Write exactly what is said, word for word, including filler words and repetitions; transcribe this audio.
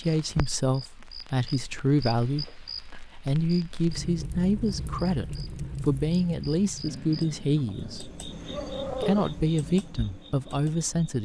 appreciates himself at his true value, and who gives his neighbours credit for being at least as good as he is, cannot be a victim of oversensitive